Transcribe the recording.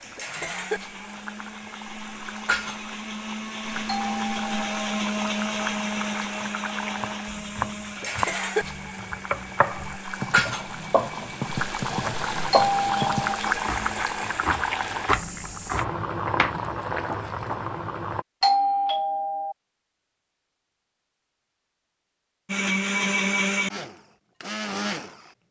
(no speech)